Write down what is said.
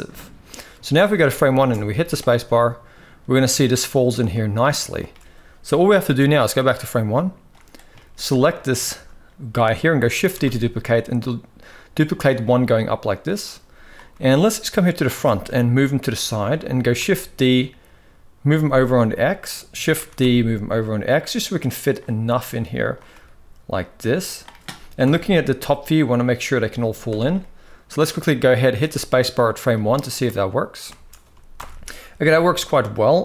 So now if we go to frame 1 and we hit the spacebar, we're going to see this falls in here nicely. So all we have to do now is go back to frame 1, select this guy here and go Shift D to duplicate, and duplicate one going up like this. And let's just come here to the front and move him to the side and go Shift D, move him over on X, Shift D, move him over on X, just so we can fit enough in here like this. And looking at the top view, you want to make sure they can all fall in. So let's quickly go ahead, hit the spacebar at frame 1 to see if that works. Okay, that works quite well.